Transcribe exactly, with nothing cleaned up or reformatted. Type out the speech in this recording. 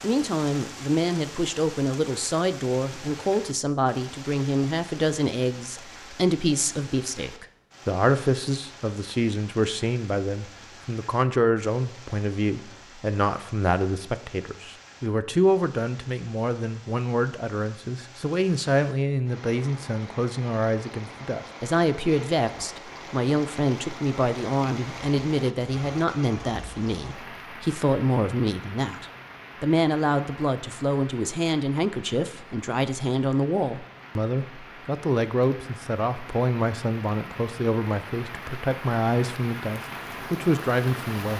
Meantime, the man had pushed open a little side door and called to somebody to bring him half a dozen eggs and a piece of beefsteak. The artifices of the seasons were seen by them from the conjurer's own point of view, and not from that of the spectators. We were too overdone to make more than one-word utterances, so waiting silently in the blazing sun, closing our eyes against the dusk. As I appeared vexed, my young friend took me by the arm and admitted that he had not meant that for me. He thought more of me than that. The man allowed the blood to flow into his hand and handkerchief and dried his hand on the wall. Mother got the leg ropes and set off, pulling my sunbonnet closely over my face to protect my eyes from the dust, which was driving from the west.